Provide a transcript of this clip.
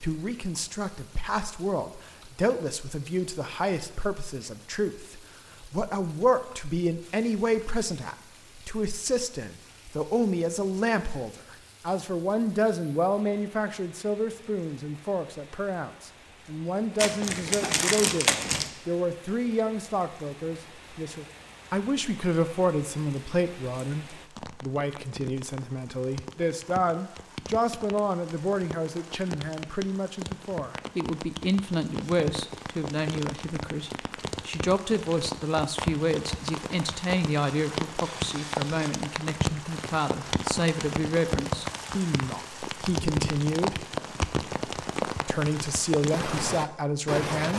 to reconstruct a past world, doubtless with a view to the highest purposes of truth. What a work to be in any way present at, to assist in, though only as a lamp holder. As for 12 well-manufactured silver spoons and forks at per ounce, and 12 dessert widow dinners, there were 3 young stockbrokers. I wish we could have afforded some of the plate, Rawdon, the wife continued sentimentally. This done, Joss went on at the boarding house at Cheltenham pretty much as before. It would be infinitely worse to have known you a hypocrite. She dropped her voice at the last few words, as if entertaining the idea of hypocrisy for a moment in connection with her father, savoured of irreverence. He continued, turning to Celia, who sat at his right hand.